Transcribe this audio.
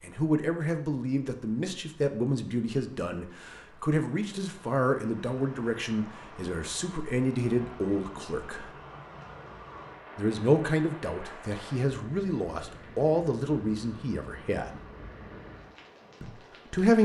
And who would ever have believed that the mischief that woman's beauty has done could have reached as far in the downward direction as our superannuated old clerk? There is no kind of doubt that he has really lost all the little reason he ever had. To having